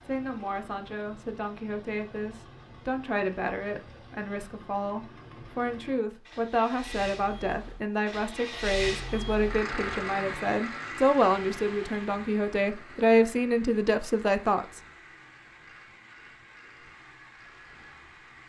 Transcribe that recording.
Say no more, Sancho, said Don Quixote at this. Don't try to batter it, and risk a fall. For in truth, what thou hast said about death, in thy rustic phrase, is what a good patron might have said. So well understood, returned Don Quixote, that I have seen into the depths of thy thoughts.